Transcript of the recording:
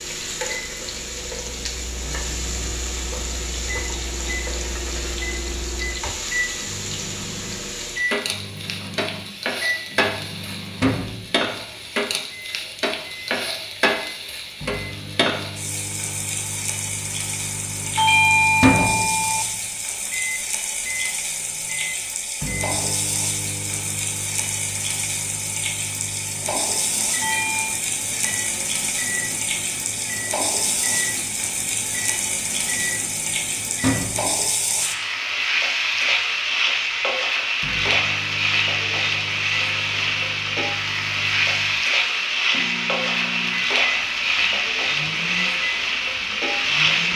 (no speech)